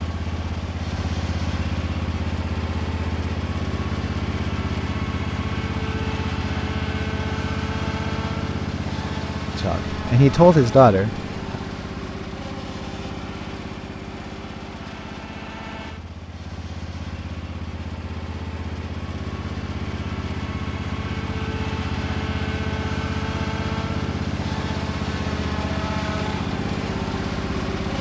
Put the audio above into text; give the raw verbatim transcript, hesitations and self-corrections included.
And he told his daughter,